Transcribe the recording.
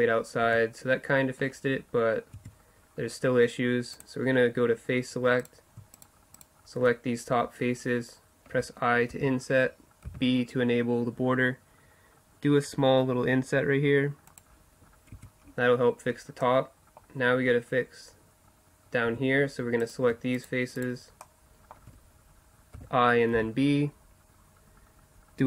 outside, so that kind of fixed it, but there's still issues. So we're going to go to face select, select these top faces, press I to inset, B to enable the border, do a small little inset right here. That'll help fix the top. Now we got to fix down here, so we're going to select these faces, I and then B.